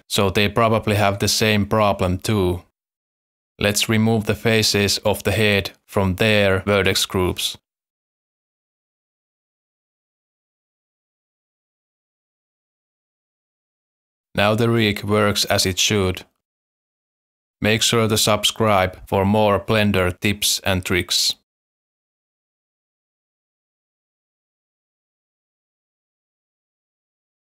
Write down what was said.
So they probably have the same problem too. Let's remove the faces of the head from their vertex groups. Now the rig works as it should. Make sure to subscribe for more Blender tips and tricks.